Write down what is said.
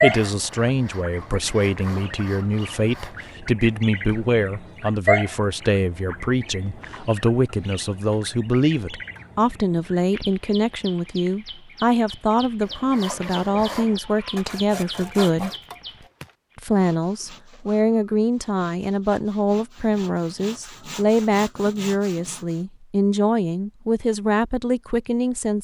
It is a strange way of persuading me to your new fate, to bid me beware, on the very first day of your preaching, of the wickedness of those who believe it. Often of late, in connection with you, I have thought of the promise about all things working together for good. Flannels, wearing a green tie and a buttonhole of primroses, lay back luxuriously, enjoying, with his rapidly quickening sense